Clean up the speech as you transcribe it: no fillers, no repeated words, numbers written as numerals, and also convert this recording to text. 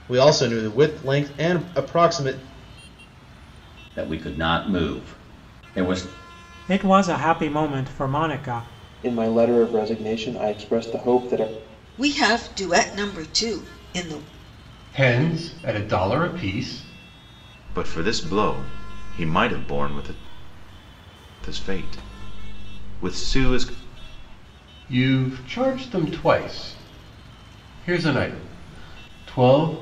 We also knew the width, length, and approximate that we could not move. It was a happy moment for Monica. In my letter of resignation, I expressed the hope that we have duet number 2 in the hens at $1 apiece. But for this blow, he might have borne with his fate. With Sue as... You've charged them twice. Here's an item. 12